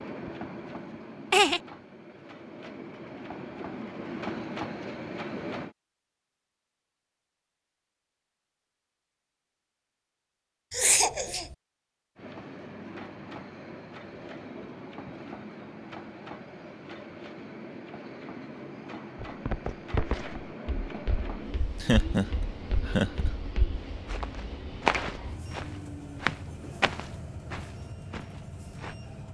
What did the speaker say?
(no speech)